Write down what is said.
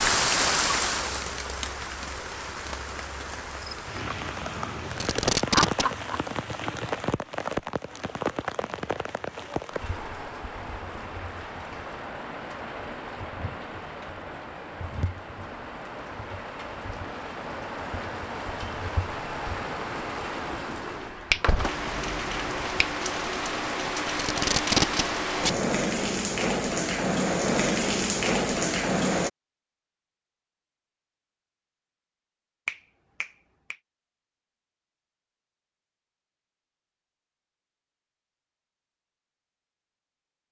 (no speech)